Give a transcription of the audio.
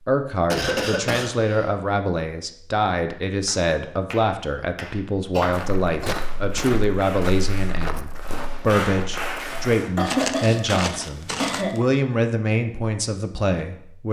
Urquhart, the translator of Rabelais, died, it is said, of laughter at the people's wild delight, a truly Rabelaisian end. Burbage, Drayton, and Johnson. William read the main points of the play,